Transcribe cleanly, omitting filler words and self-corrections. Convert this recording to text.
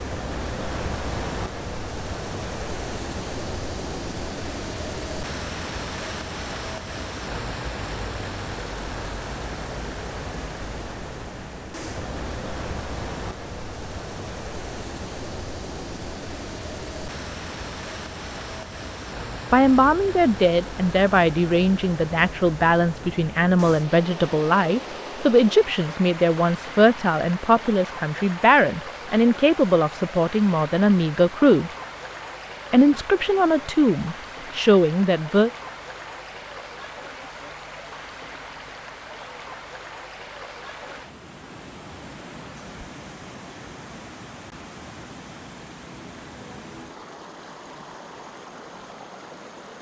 By embalming their dead and thereby deranging the natural balance between animal and vegetable life, the Egyptians made their once fertile and populous country barren and incapable of supporting more than a meager crew. An inscription on a tomb showing that